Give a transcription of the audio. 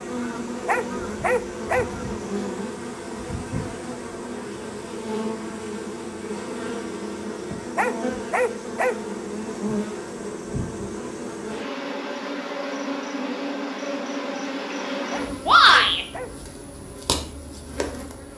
Why?